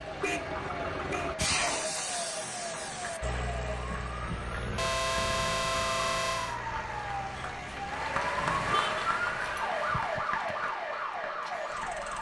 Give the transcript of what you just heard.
(no speech)